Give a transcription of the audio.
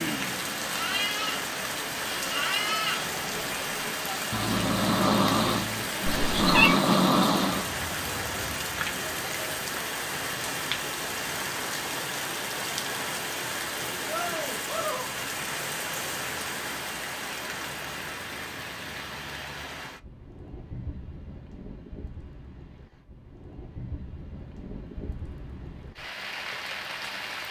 (no speech)